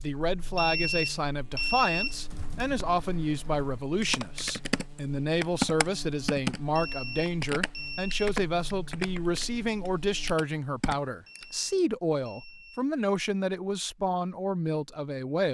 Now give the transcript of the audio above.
The red flag is a sign of defiance and is often used by revolutionists. In the naval service, it is a mark of danger and shows a vessel to be receiving or discharging her powder. Seed oil, from the notion that it was spawn or milt of a whale.